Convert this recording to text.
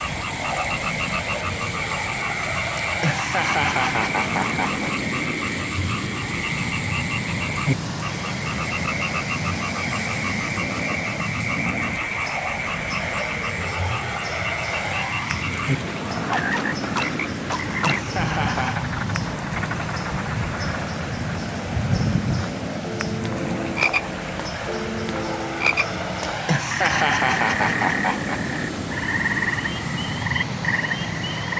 (no speech)